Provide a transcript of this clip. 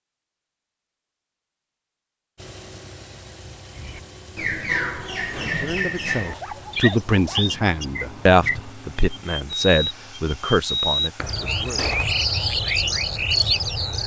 Turned of itself to the prince's hand. Daft, the pit man said, with a curse upon it.